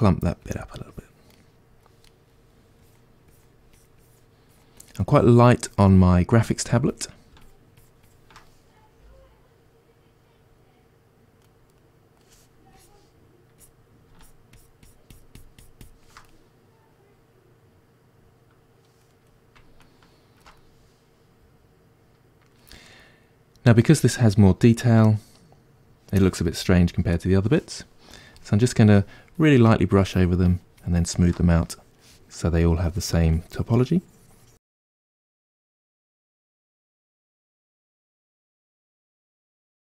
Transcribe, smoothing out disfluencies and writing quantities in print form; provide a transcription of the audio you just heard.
clump that bit up a little bit. I'm quite light on my graphics tablet. Now, because this has more detail, it looks a bit strange compared to the other bits. So I'm just going to really lightly brush over them and then smooth them out so they all have the same topology.